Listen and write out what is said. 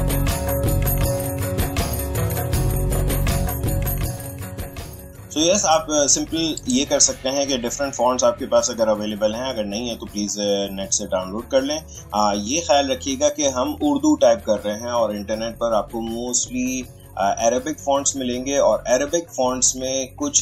तो यस, आप सिंपल ये कर सकते हैं कि डिफरेंट फॉन्ट्स आपके पास अगर अवेलेबल हैं, अगर नहीं है तो प्लीज़ नेट से डाउनलोड कर लें। ये ख्याल रखिएगा कि हम उर्दू टाइप कर रहे हैं और इंटरनेट पर आपको मोस्टली अरेबिक फॉन्ट्स मिलेंगे और अरेबिक फॉन्ट्स में कुछ